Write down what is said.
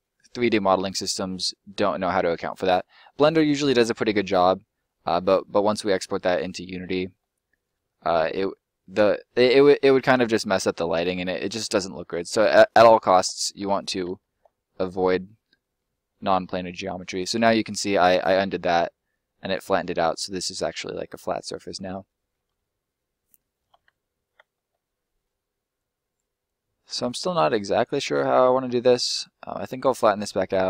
3D modeling systems don't know how to account for that. Blender usually does a pretty good job, but once we export that into Unity, it would kind of just mess up the lighting, and it just doesn't look good. So at all costs, you want to avoid non-planar geometry. So now you can see I undid that, and it flattened it out, so this is actually like a flat surface now. So I'm still not exactly sure how I want to do this. I think I'll flatten this back out.